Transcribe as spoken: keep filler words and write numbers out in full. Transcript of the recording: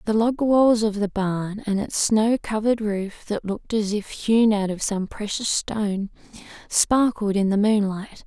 The log walls of the barn and its snow-covered roof that looked as if hewn out of some precious stone sparkled in the moonlight,